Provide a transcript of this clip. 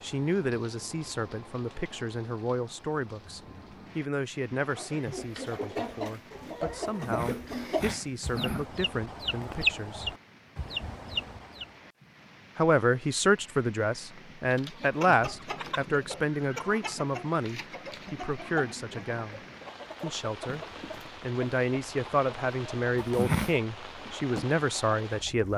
She knew that it was a sea serpent from the pictures in her royal storybooks, even though she had never seen a sea serpent before, but somehow, this sea serpent looked different than the pictures. However, he searched for the dress, and, at last, after expending a great sum of money, he procured such a gown and shelter, and when Dionysia thought of having to marry the old king, she was never sorry that she had left